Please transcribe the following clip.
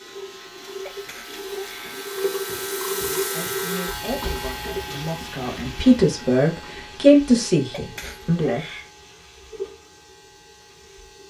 Everyone in Moscow and Petersburg came to see him.